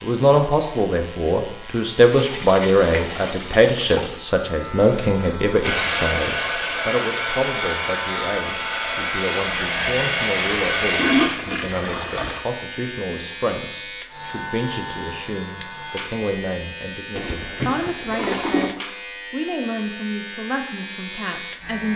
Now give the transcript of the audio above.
It was not impossible, therefore, to establish by Leray a dictatorship such as no king had ever exercised. But it was probable that Leray would be at once withdrawn from the rule at head, and then, unless the constitutional restraints should venture to assume the kingly name and dignity. Anonymous writer says, "We may learn some useful lessons from cats, as in